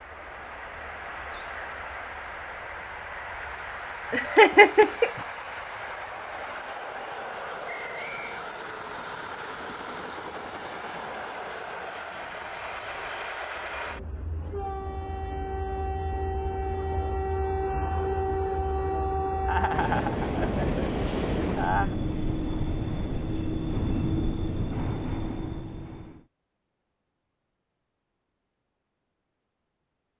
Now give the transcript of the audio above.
(no speech)